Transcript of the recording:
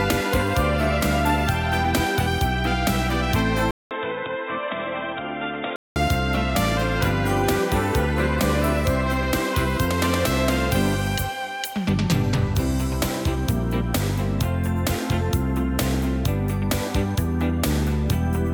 (no speech)